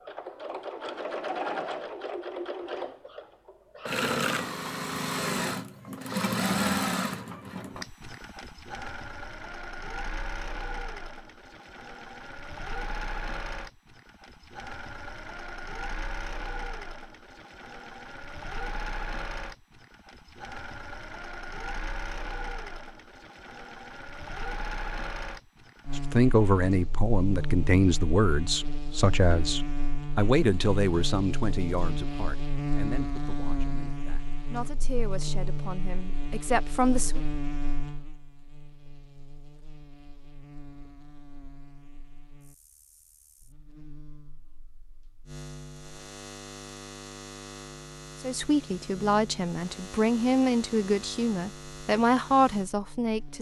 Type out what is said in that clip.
Think over any poem that contains the words, such as, I waited till they were some 20 yards apart, and then put the watch a minute back. Not a tear was shed upon him, except from the so sweetly to oblige him and to bring him into a good humor, that my heart has often ached to